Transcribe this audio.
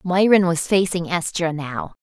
Myron was facing Estra now.